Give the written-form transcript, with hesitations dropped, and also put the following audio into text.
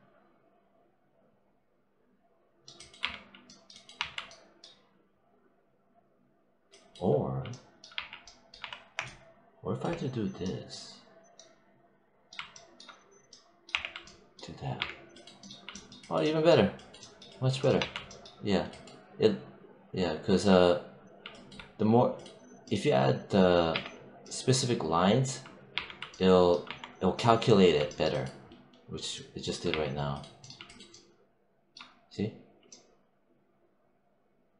Or what if I had to do this to that? Oh, even better, much better. Yeah, because the more, if you add specific lines, it'll calculate it better, which it just did right now. See?